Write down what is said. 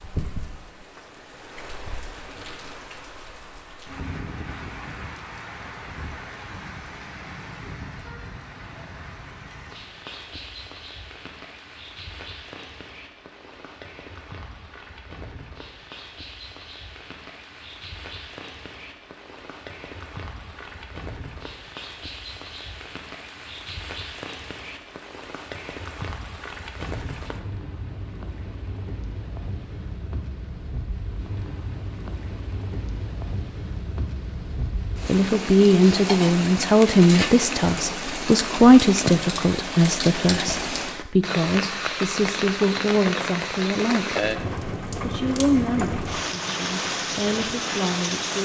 The little bee entered the room and told him that this task was quite as difficult as the first, because the sisters were all exactly alike. But you will know, said she, by a little flower which grew